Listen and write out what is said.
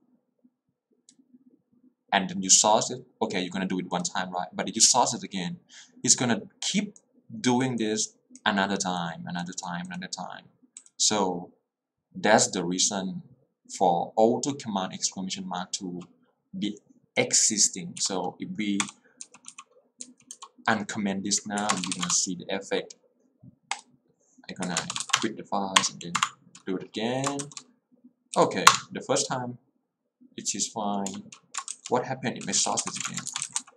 and then you sauce it, okay, you're going to do it one time, right? But if you sauce it again, it's going to keep doing this another time. So that's the reason for auto command exclamation mark to be existing. So if we uncomment this now, you're going to see the effect. I'm going to quit the files and then do it again. Okay, the first time it is fine. What happened if I sauce it again?